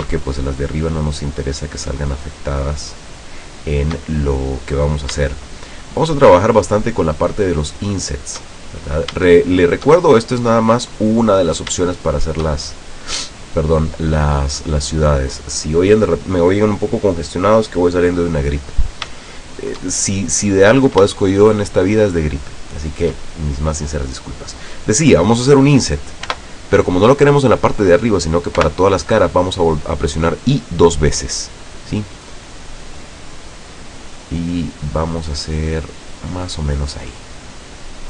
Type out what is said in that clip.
porque pues las de arriba no nos interesa que salgan afectadas en lo que vamos a hacer. Vamos a trabajar bastante con la parte de los insets, ¿verdad? Le recuerdo, esto es nada más una de las opciones para hacer las ciudades. Si me oyen un poco congestionados, que voy saliendo de una gripe. Si de algo padezco yo en esta vida es de gripe, así que mis más sinceras disculpas. Decía, vamos a hacer un inset, pero como no lo queremos en la parte de arriba, sino que para todas las caras, vamos a presionar I 2 veces, ¿sí? Y vamos a hacer más o menos ahí.